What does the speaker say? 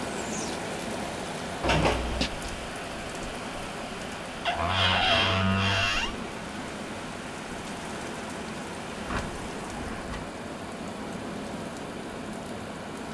(no speech)